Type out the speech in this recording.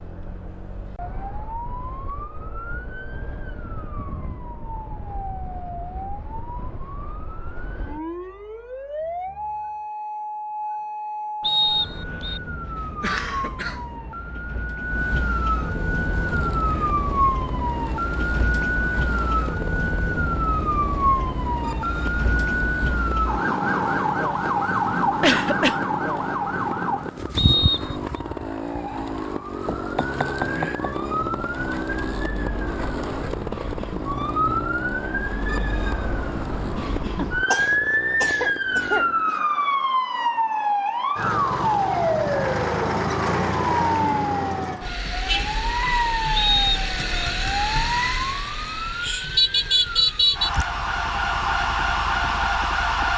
(no speech)